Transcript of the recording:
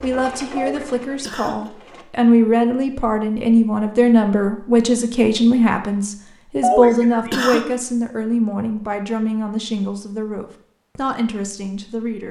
We love to hear the flickers call, and we readily pardon any one of their number, which as occasionally happens, is bold enough to wake us in the early morning by drumming on the shingles of the roof. Not interesting to the reader.